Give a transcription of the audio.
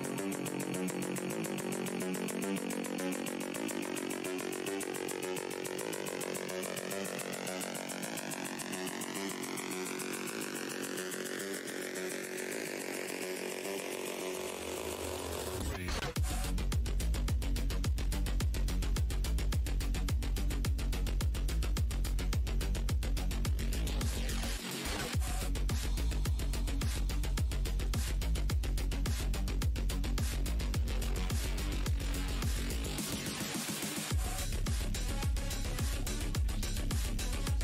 (no speech)